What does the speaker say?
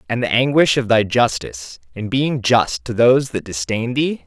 and the anguish of thy justice, in being just to those that disdain thee?